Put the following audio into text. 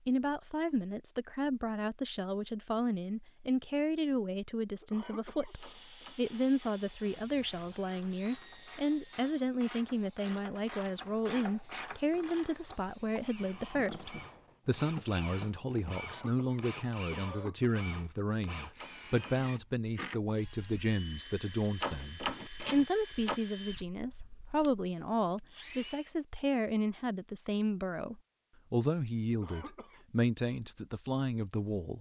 In about 5 minutes the crab brought out the shell which had fallen in and carried it away to a distance of a foot. It then saw the 3 other shells lying near, and, evidently thinking that they might likewise roll in, carried them to the spot where it had laid the first. The sunflowers and hollyhocks no longer cowered under the tyranny of the rain, but bowed beneath the weight of the gems that adorned them. In some species of the genus, probably in all, the sexes pair and inhabit the same burrow. Although he yielded, maintained that the flying of the wall